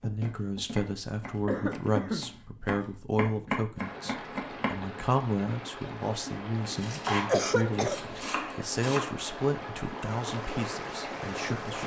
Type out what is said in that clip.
The negroes fed us afterward with rice prepared with oil of coconuts, and my comrades, who had lost their reason owing to greed of liquor. The sails were split into 1,000 pieces, and shook as